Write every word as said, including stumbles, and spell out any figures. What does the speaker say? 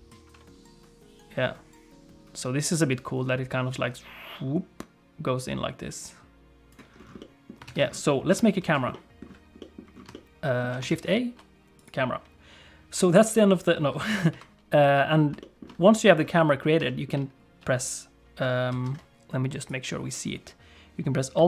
Yeah. So this is a bit cool that it kind of like whoop, goes in like this. Yeah, so let's make a camera. Uh, Shift A, camera. So that's the end of the, no. uh, and once you have the camera created, you can press, um, let me just make sure we see it. You can press Alt